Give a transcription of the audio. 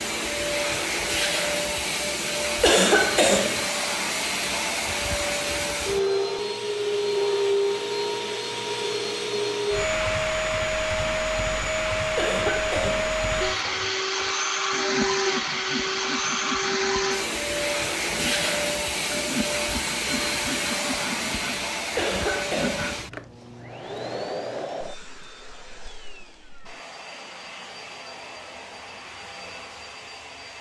(no speech)